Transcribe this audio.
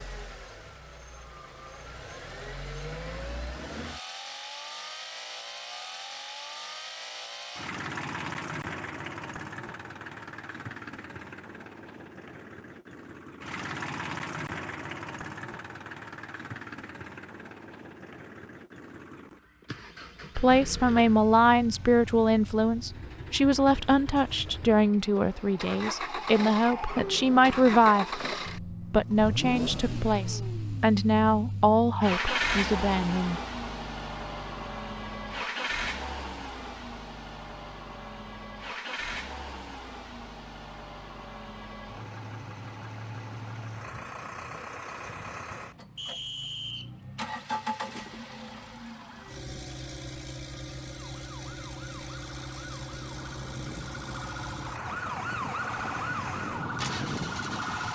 Placed from a malign spiritual influence, she was left untouched during 2 or 3 days, in the hope that she might revive. But no change took place, and now all hope was abandoned.